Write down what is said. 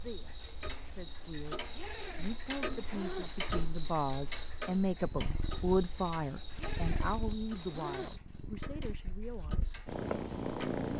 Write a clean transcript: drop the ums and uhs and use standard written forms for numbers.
There, said Squeals. You poke the pieces between the bars and make up a wood fire, and I'll lead the while. Crusader should realize